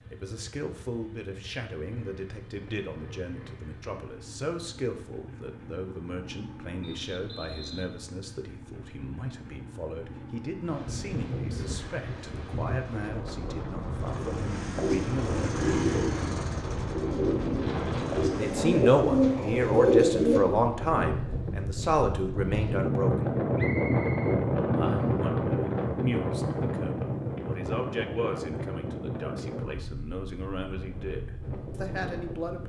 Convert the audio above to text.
It was a skillful bit of shadowing the detective did on the journey to the metropolis, so skillful that though the merchant plainly showed by his nervousness that he thought he might have been followed, he did not seemingly suspect the quiet man seated not far from him, reading a letter. It seemed no one, near or distant, for a long time, and the solitude remained unbroken. I wonder, mused the Colonel, what his object was in coming to the Darcy place and nosing around as he did. If they had any blood